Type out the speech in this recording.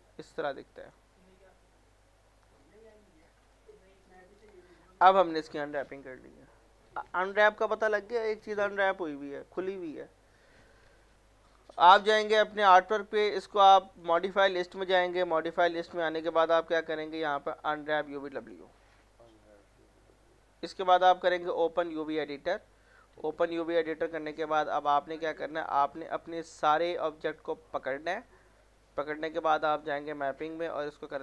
इस तरह दिखता है। अब हमने इसकी अनरैपिंग कर ली है। अनरैप का पता लग गया, एक चीज़ अनरैप हुई हुई है, खुली हुई है। आप जाएंगे अपने आर्टवर्क पे, इसको आप मॉडिफाई लिस्ट में जाएंगे। मॉडिफाई लिस्ट में आने के बाद आप क्या करेंगे, यहाँ पर अनरैप UVW, इसके बाद आप करेंगे open UV editor. Open UV editor करने के बाद अब आपने क्या करना है, आपने अपने सारे ऑब्जेक्ट को पकड़ना है। पकड़ने के बाद आप जाएंगे मैपिंग में और इसको